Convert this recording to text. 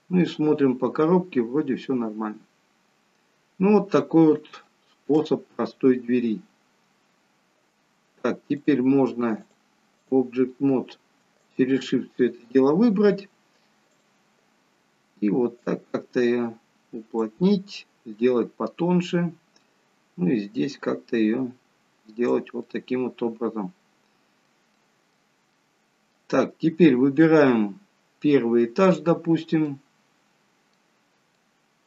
Ну и смотрим по коробке, вроде все нормально. Ну вот такой вот способ простой двери. Так, теперь можно в Object Mode через Shift все это дело выбрать. И вот так как-то уплотнить, сделать потоньше. Ну и здесь как-то ее сделать вот таким вот образом. Так, теперь выбираем первый этаж, допустим.